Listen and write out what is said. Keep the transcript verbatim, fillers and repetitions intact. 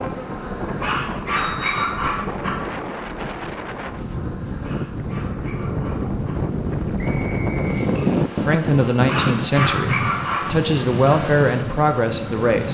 Franklin of the nineteenth century touches the welfare and progress of the race.